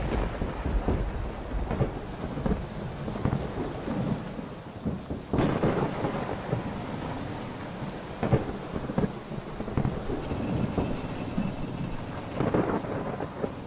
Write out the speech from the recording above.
(no speech)